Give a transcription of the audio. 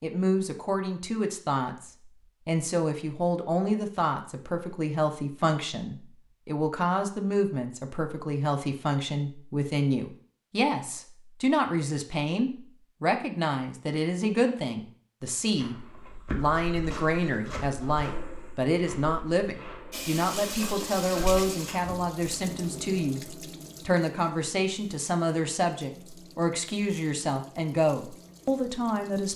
It moves according to its thoughts. And so if you hold only the thoughts of perfectly healthy function, it will cause the movements of perfectly healthy function within you. Yes, do not resist pain. Recognize that it is a good thing. The seed lying in the granary has life, but it is not living. Do not let people tell their woes and catalog their symptoms to you. Turn the conversation to some other subject, or excuse yourself and go. All the time that is